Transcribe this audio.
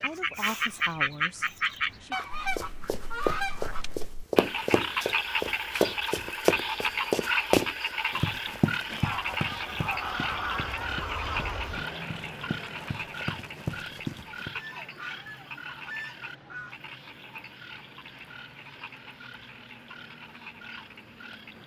out of office hours.